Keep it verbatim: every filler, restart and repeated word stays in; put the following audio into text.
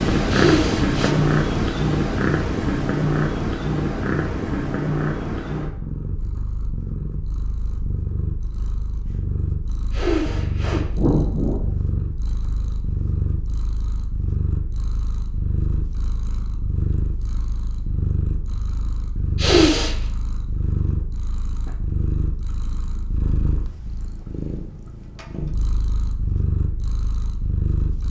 (no speech)